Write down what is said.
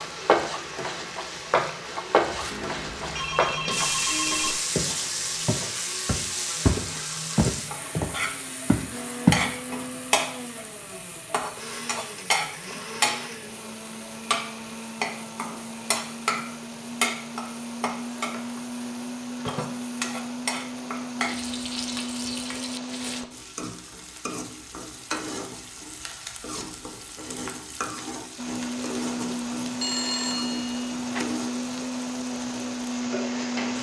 (no speech)